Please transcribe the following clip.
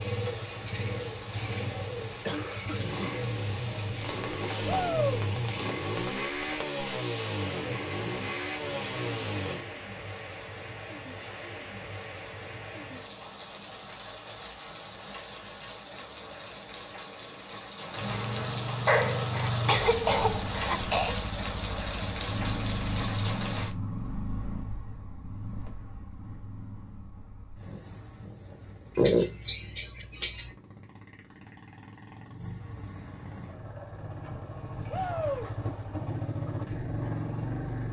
(no speech)